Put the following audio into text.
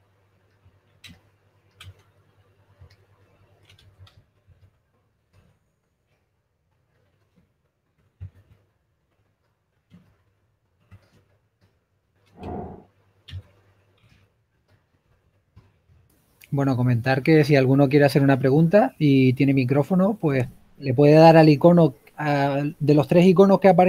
Bueno, comentar que si alguno quiere hacer una pregunta y tiene micrófono, pues le puede dar al icono, de los 3 iconos que aparecen.